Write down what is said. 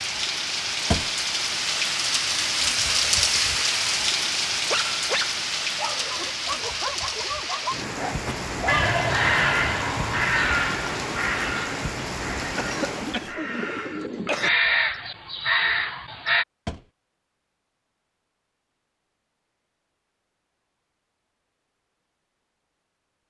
(no speech)